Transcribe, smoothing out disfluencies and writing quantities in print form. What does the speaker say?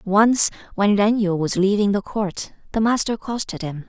Once, when Ren Yu was leaving the court, the master accosted him.